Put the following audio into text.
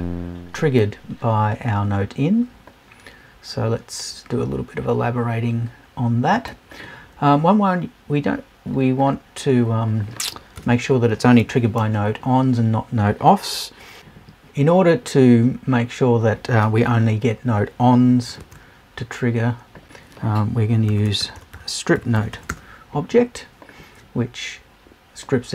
triggered by our note in. So let's do a little bit of elaborating on that. One way we want to make sure that it's only triggered by note ons and not note offs. In order to make sure that we only get note ons to trigger, we're going to use a strip note object, which strips